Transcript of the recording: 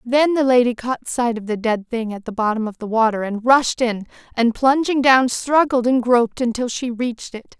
Then the lady caught sight of the dead thing at the bottom of the water and rushed in, and plunging down struggled and groped until she reached it.